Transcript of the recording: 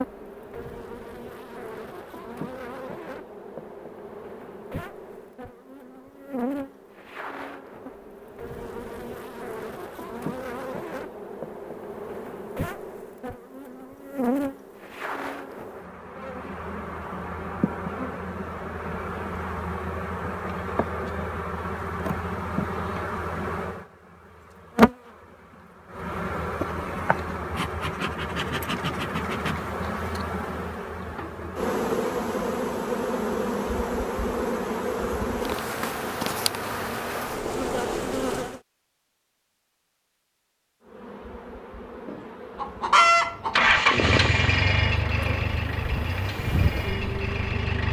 (no speech)